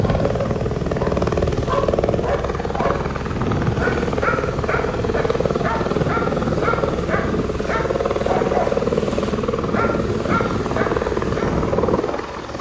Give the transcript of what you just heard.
(no speech)